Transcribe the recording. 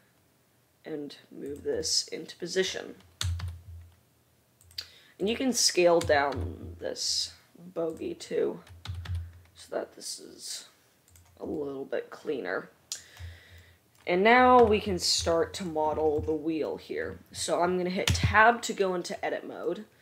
and move this into position. And you can scale down this bogey too, so that this is a little bit cleaner. And now we can start to model the wheel here. So I'm going to hit Tab to go into edit mode.